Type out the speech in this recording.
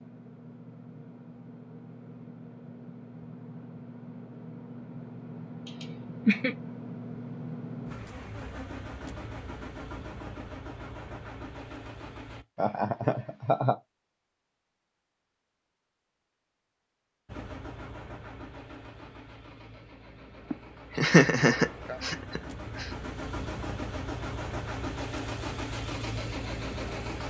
(no speech)